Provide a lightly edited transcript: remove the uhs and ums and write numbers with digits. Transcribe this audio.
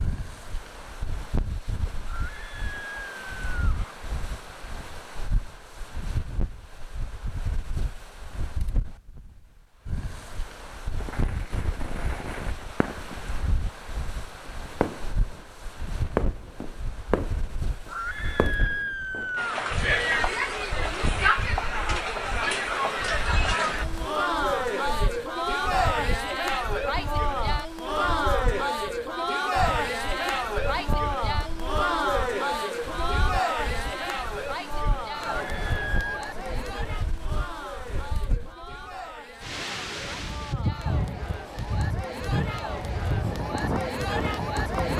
(no speech)